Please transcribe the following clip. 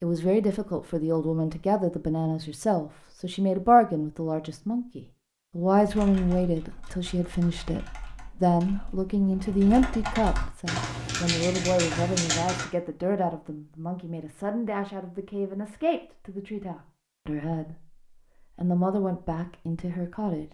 It was very difficult for the old woman to gather the bananas herself, so she made a bargain with the largest monkey. The wise woman waited till she had finished it. Then, looking into the empty cup, said, when the little boy was rubbing his eyes to get the dirt out of them, the monkey made a sudden dash out of the cave and escaped to the treetop at her head. And the mother went back into her cottage.